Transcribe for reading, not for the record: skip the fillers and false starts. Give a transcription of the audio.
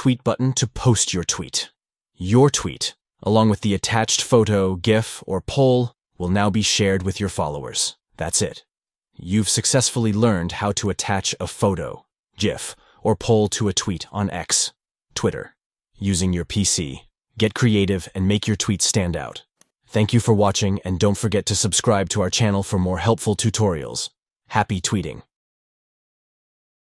tweet button to post your tweet. Your tweet, along with the attached photo, GIF, or poll, will now be shared with your followers. That's it. You've successfully learned how to attach a photo, GIF, or poll to a tweet on X, Twitter, using your PC. Get creative and make your tweets stand out. Thank you for watching, and don't forget to subscribe to our channel for more helpful tutorials. Happy tweeting!